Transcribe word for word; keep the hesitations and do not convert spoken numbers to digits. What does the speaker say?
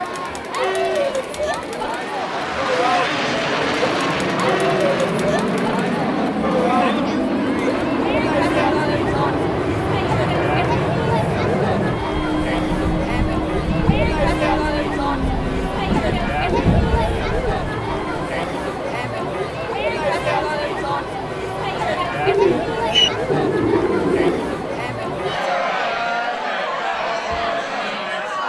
(no speech)